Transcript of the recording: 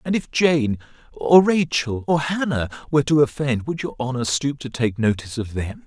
And if Jane, or Rachel, or Hannah were to offend, would your honour stoop to take notice of them?